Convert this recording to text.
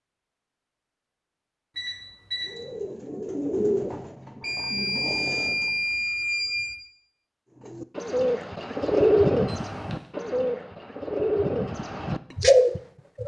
(no speech)